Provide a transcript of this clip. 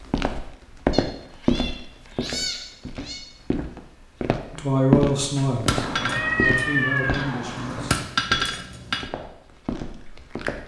By Royal Smiles.